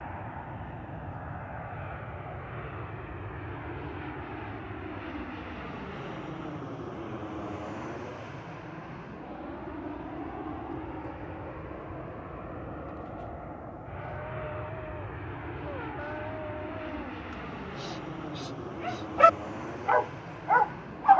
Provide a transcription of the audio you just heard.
(no speech)